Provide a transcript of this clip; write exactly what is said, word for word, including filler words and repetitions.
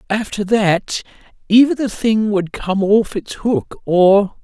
After that, either the thing would come off its hook or